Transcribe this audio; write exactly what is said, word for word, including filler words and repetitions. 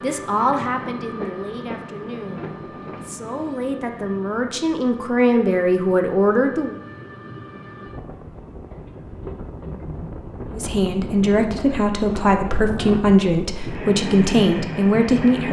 This all happened in the late afternoon. So late that the merchant in Cranberry who had ordered the his hand and directed him how to apply the perfume unguent which it contained and where to meet her.